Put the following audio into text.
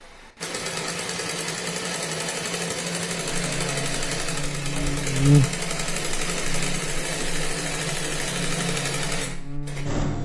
(no speech)